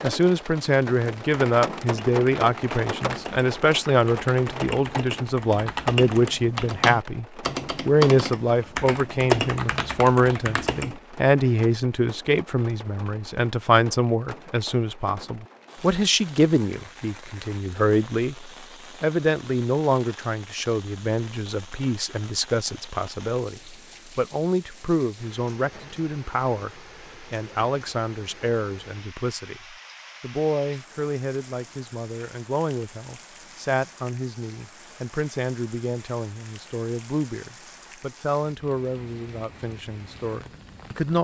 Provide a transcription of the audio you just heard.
As soon as Prince Andrew had given up his daily occupations, and especially on returning to the old conditions of life amid which he had been happy, weariness of life overcame him with its former intensity, and he hastened to escape from these memories and to find some work as soon as possible. "What has she given you?" he continued hurriedly, evidently no longer trying to show the advantages of peace and discuss its possibility, but only to prove his own rectitude and power, and Alexander's errors and duplicity. The boy, curly-headed like his mother and glowing with health, sat on his knee, and Prince Andrew began telling him the story of Bluebeard, but fell into a reverie without finishing the story. "I could not